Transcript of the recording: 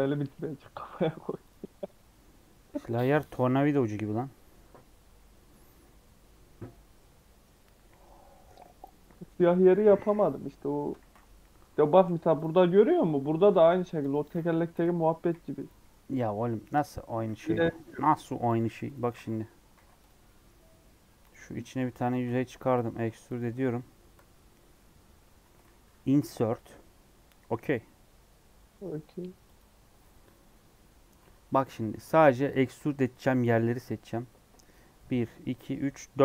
Limit belki kafaya koy. Silah yer tornavida ucu gibi lan. Siyah yeri yapamadım işte o. Ya bak mesela burada görüyor musun? Burada da aynı şekilde o tekerlekteki muhabbet gibi. Ya oğlum nasıl aynı şey? Nasıl aynı şey? Bak şimdi. Şu içine bir tane yüzey çıkardım. Extrude ediyorum. Insert. Okey. Okey. Bak şimdi sadece extrude edeceğim yerleri seçeceğim. 1, 2, 3, 4.